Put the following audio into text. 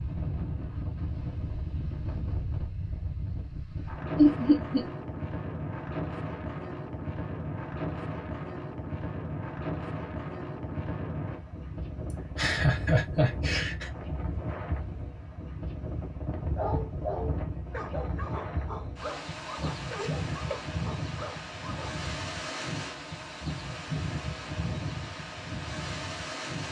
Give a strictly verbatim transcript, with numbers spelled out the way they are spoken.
(no speech)